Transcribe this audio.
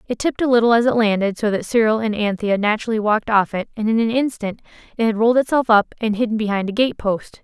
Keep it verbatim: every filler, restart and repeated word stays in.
It tipped a little as it landed so that Cyril and Anthea naturally walked off it, and in an instant it had rolled itself up and hidden behind a gate post.